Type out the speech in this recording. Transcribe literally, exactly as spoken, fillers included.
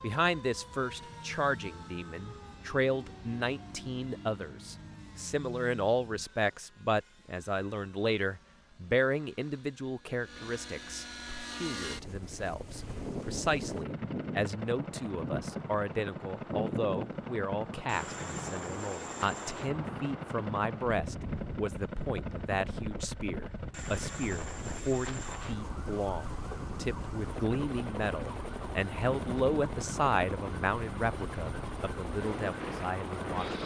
Behind this first charging demon trailed nineteen others, similar in all respects, but, as I learned later, bearing individual characteristics peculiar to themselves, precisely as no two of us are identical, although we are all cast in the similar mold. Not ten feet from my breast was the point of that huge spear, a spear forty feet long, tipped with gleaming metal, and held low at the side of a mounted replica of the little devils I had been watching.